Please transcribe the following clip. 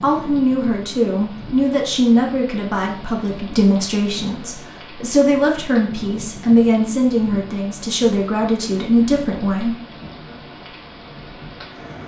All who knew her, too, knew that she never could abide public demonstrations, so they left her in peace and began sending her things to show their gratitude in a different way.